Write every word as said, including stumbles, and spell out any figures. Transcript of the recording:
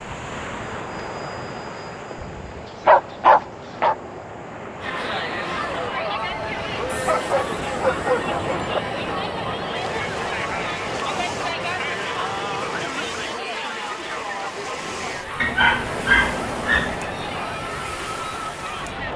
(no speech)